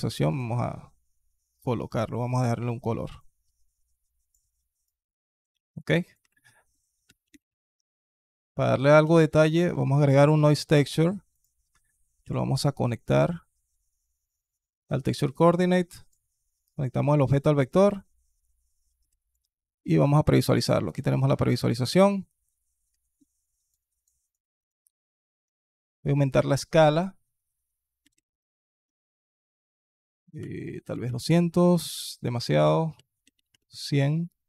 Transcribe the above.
Vamos a colocarlo, vamos a darle un color. Ok. Para darle algo de detalle, vamos a agregar un noise texture. Lo vamos a conectar al texture coordinate. Conectamos el objeto al vector. Y vamos a previsualizarlo. Aquí tenemos la previsualización. Voy a aumentar la escala. Tal vez 200. Demasiado. 100.